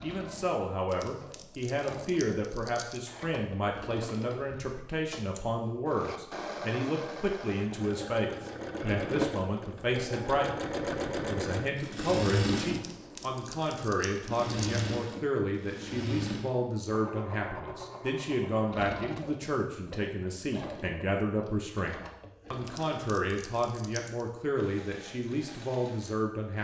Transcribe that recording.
Even so, however, he had a fear that perhaps his friend might place another interpretation upon the words, and he looked quickly into his face. And at this moment the face had brightened. There was a hint of color in the cheek. On the contrary, it taught me yet more clearly that she least of all deserved unhappiness. Then she had gone back into the church and taken a seat, and gathered up her strength. On the contrary, it taught him yet more clearly that she least of all deserved unhappiness.